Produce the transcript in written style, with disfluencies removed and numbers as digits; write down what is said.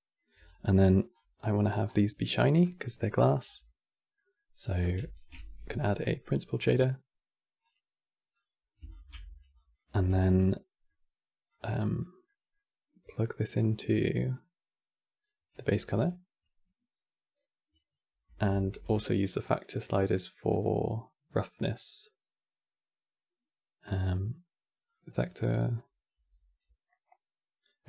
And then I want to have these be shiny because they're glass. So I can add a principled shader. And then plug this into the base color. And also use the factor sliders for roughness. Vector.